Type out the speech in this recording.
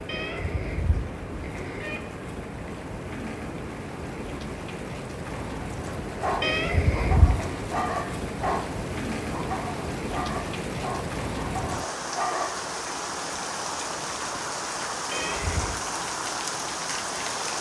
(no speech)